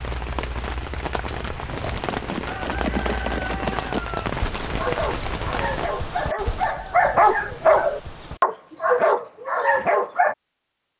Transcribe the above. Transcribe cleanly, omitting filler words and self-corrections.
(no speech)